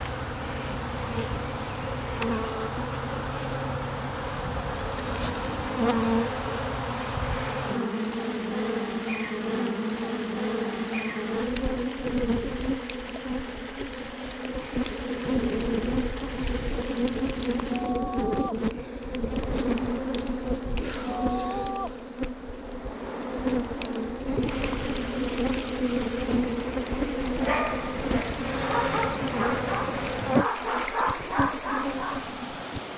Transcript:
(no speech)